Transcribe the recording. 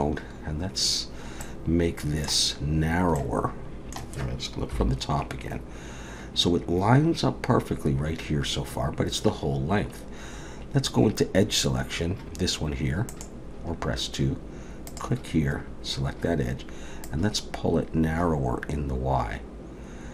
And let's make this narrower. Let's look from the top again. So it lines up perfectly right here so far, but it's the whole length. Let's go into edge selection, this one here, or press 2, click here, select that edge, and let's pull it narrower in the Y.